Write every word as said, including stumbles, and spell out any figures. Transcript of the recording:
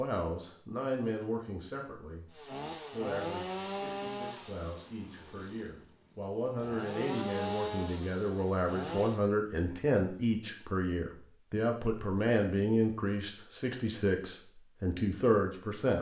Wows, nine men working separately, who average sixty-six wows each per year, while one hundred eighty men working together will average one hundred ten each per year, the output per man being increased sixty-six and two-thirds percent.